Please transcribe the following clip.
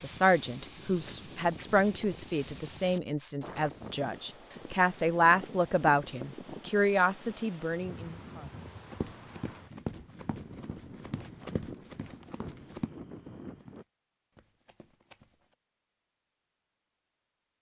The sergeant, who had sprung to his feet at the same instant as the judge, cast a last look about him, curiosity burning in his heart.